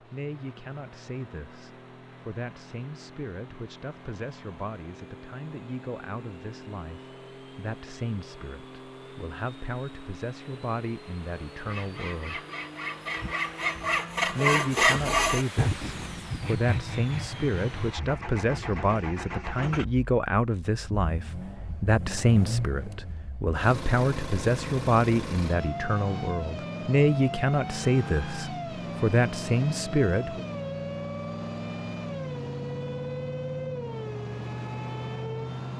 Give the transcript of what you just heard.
Nay, ye cannot say this. For that same Spirit which doth possess your bodies at the time that ye go out of this life, that same Spirit will have power to possess your body in that eternal world. Nay, ye cannot say this. For that same Spirit which doth possess your bodies at the time that ye go out of this life, that same Spirit will have power to possess your body in that eternal world. Nay, ye cannot say this. For that same Spirit